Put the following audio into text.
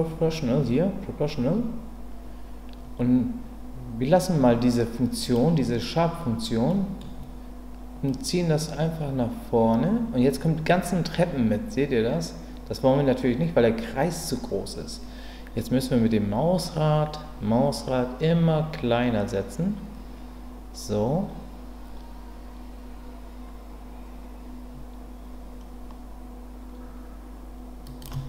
Proportional hier, Proportional. Und wir lassen mal diese Funktion, diese Sharp-Funktion und ziehen das einfach nach vorne. Und jetzt kommen die ganzen Treppen mit, seht ihr das? Das wollen wir natürlich nicht, weil der Kreis zu groß ist. Jetzt müssen wir mit dem Mausrad immer kleiner setzen. So.